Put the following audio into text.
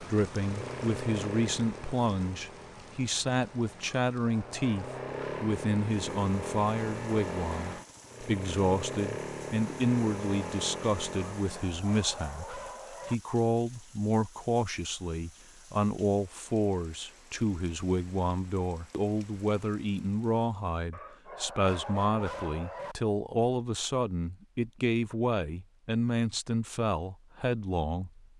Dripping with his recent plunge, he sat with chattering teeth within his unfired wigwam, exhausted and inwardly disgusted with his mishap. He crawled more cautiously on all fours to his wigwam door, old weather-eaten rawhide, spasmodically, till all of a sudden it gave way and Manston fell headlong